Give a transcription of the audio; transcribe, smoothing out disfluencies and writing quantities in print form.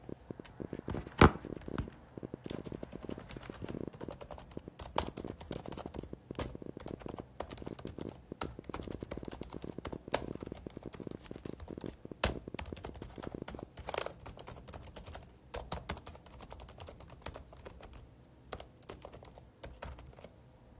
(no speech)